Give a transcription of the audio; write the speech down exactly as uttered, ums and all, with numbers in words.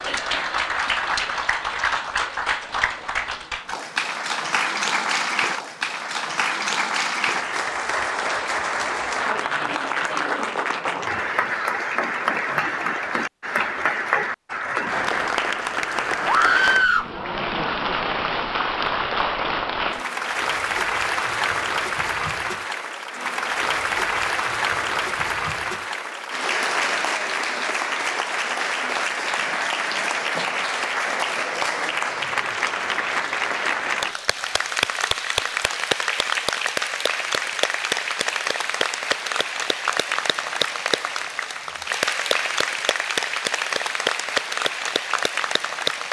(no speech)